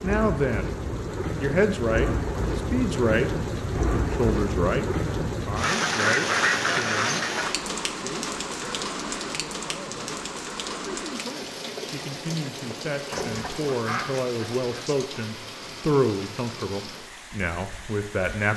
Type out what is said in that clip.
Now then, your head's right, speed's right, shoulders right, arms right, He continued to fetch and pour until I was well soaked and thoroughly comfortable. Now, with that nap